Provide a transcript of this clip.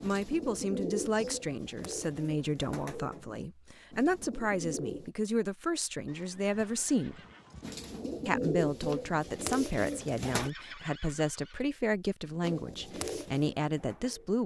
My people seem to dislike strangers, said the Major Domo thoughtfully. And that surprises me, because you are the first strangers they have ever seen. Captain Bill told Trot that some parrots he had known had possessed a pretty fair gift of language, and he added that this blue